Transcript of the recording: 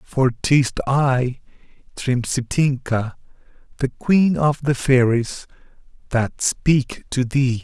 For 'tis I, Trimsitinka, the queen of the fairies, that speak to thee.